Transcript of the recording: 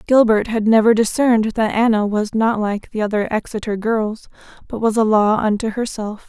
Gilbert had never discerned that Anna was not like the other Exeter girls, but was a law unto herself.